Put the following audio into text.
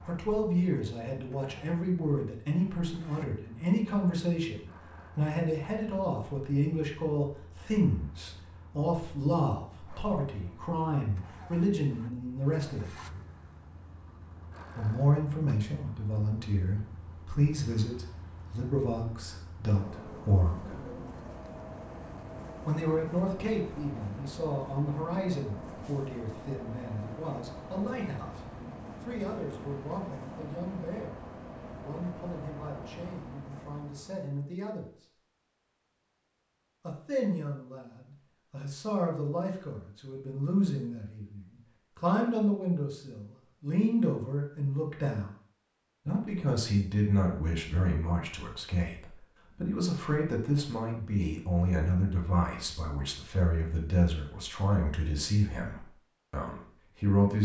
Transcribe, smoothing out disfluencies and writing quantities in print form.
For 12 years I had to watch every word that any person uttered in any conversation, and I had to head it off what the English call things, off love, poverty, crime, religion, and the rest of it. For more information or to volunteer, please visit LibriVox.org. When they were at North Cape, even, he saw on the horizon, poor dear thin man that he was, a lighthouse. 3 others were waddling with a young bear, one pulling him by the chain and trying to set him at the others. A thin young lad, a hussar of the lifeguards who had been losing that evening, climbed on the windowsill, leaned over, and looked down. Not because he did not wish very much to escape, but he was afraid that this might be only another device by which the fairy of the desert was trying to deceive him. He wrote these